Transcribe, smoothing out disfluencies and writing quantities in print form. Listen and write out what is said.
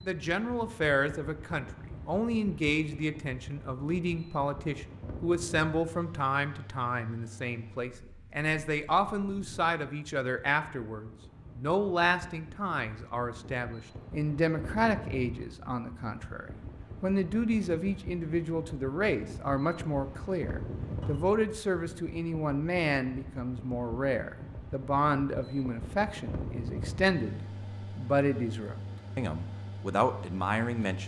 The general affairs of a country only engage the attention of leading politicians who assemble from time to time in the same places. And as they often lose sight of each other afterwards, no lasting ties are established. In democratic ages, on the contrary, when the duties of each individual to the race are much more clear, devoted service to any one man becomes more rare. The bond of human affection is extended, but it is rare. Without admiring mention